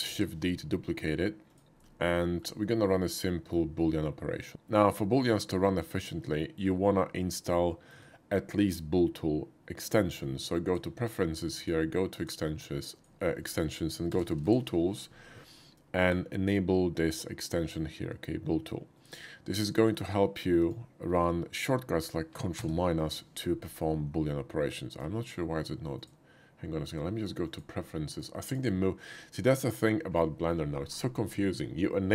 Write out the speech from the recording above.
Shift D to duplicate it. And we're going to run a simple Boolean operation. Now, for Booleans to run efficiently, you want to install at least booltool extension. So go to Preferences here, go to Extensions, and go to booltools, and enable this extension here, okay, booltool. This is going to help you run shortcuts like Ctrl- to perform Boolean operations. I'm not sure why is it not. Hang on a second, let me just go to Preferences. I think they move. See, that's the thing about Blender now. It's so confusing. You enable